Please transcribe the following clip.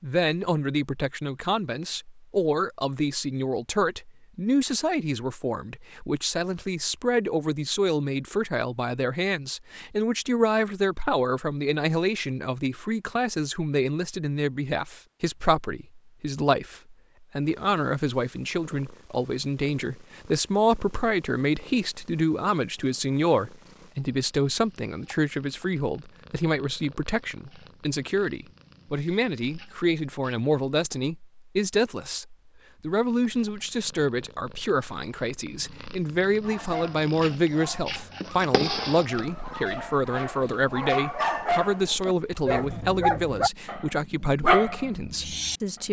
Then, under the protection of convents, or of the seigneurial turret, new societies were formed, which silently spread over the soil made fertile by their hands, and which derived their power from the annihilation of the free classes whom they enlisted in their behalf. His property, his life, and the honor of his wife and children always in danger, the small proprietor made haste to do homage to his seigneur, and to bestow something on the church of his freehold, that he might receive protection and security. But humanity, created for an immortal destiny, is deathless. The revolutions which disturb it are purifying crises, invariably followed by more vigorous health. Finally, luxury, carried further and further every day, covered the soil of Italy with elegant villas, which occupied whole cantons.